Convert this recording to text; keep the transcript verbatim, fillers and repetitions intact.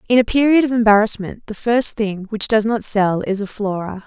In a period of embarrassment, the first thing which does not sell is a flora.